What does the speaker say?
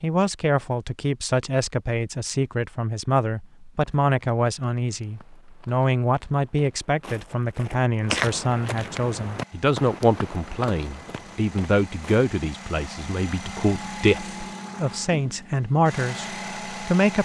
He was careful to keep such escapades a secret from his mother, but Monica was uneasy, knowing what might be expected from the companions her son had chosen. He does not want to complain, even though to go to these places may be to court death. Of saints and martyrs, to make a